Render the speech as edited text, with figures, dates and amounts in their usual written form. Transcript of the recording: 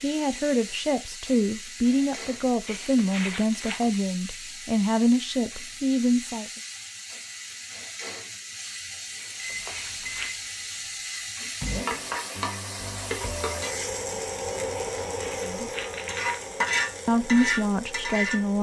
He had heard of ships, too, beating up the Gulf of Finland against a headwind, and having a ship heave in sight. Southeast watch striking a